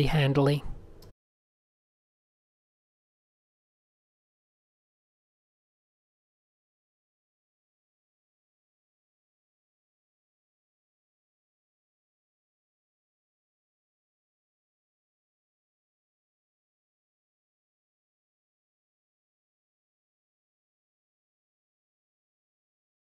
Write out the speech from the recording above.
handily.